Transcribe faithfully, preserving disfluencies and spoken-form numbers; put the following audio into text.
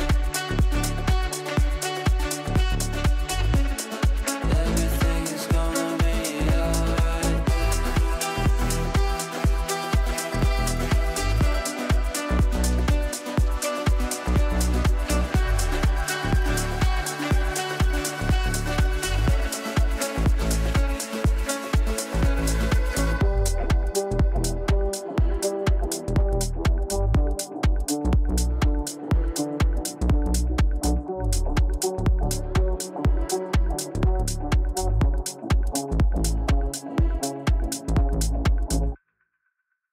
(no speech)